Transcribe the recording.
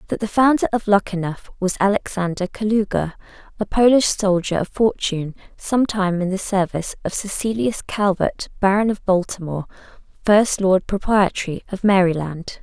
that the founder of Luckenough was Alexander Kaluga, a Polish soldier of fortune, sometime in the service of Cecilius Calvert, Baron of Baltimore, First Lord Proprietary of Maryland.